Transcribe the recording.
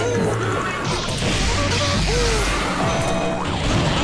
(no speech)